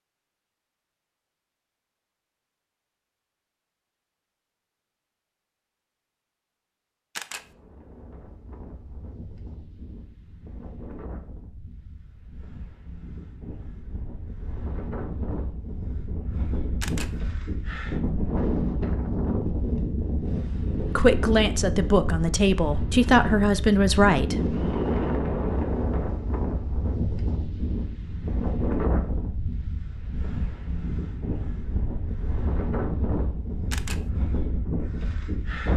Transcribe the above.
Quick glance at the book on the table. She thought her husband was right.